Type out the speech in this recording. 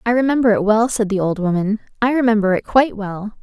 "I remember it well," said the old woman. "I remember it quite well.